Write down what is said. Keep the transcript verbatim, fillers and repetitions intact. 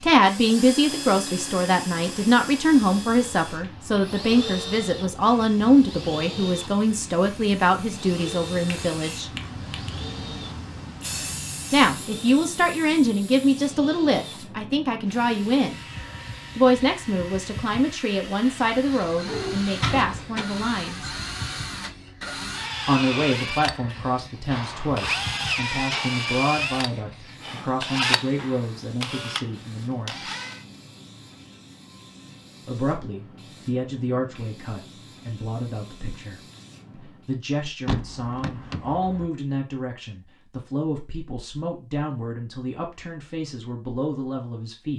Tad, being busy at the grocery store that night, did not return home for his supper, so that the banker's visit was all unknown to the boy, who was going stoically about his duties over in the village. "Now, if you will start your engine and give me just a little lift, I think I can draw you in." The boy's next move was to climb a tree at one side of the road and make fast one of the lines. On their way, the platform crossed the Thames twice, and passed in a broad viaduct across one of the great roads that entered the city from the north. Abruptly, the edge of the archway cut and blotted out the picture. The gesture and song all moved in that direction. The flow of people smote downward until the upturned faces were below the level of his feet.